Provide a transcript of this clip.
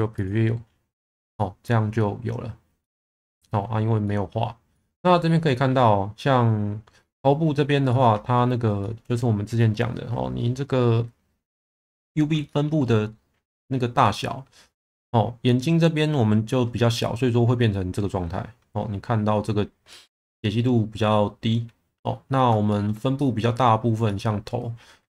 就 preview， 哦，这样就有了，哦啊，因为没有画。那这边可以看到，像头部这边的话，它那个就是我们之前讲的哦，你这个 UV 分布的那个大小，哦，眼睛这边我们就比较小，所以说会变成这个状态，哦，你看到这个解析度比较低，哦，那我们分布比较大的部分，像头。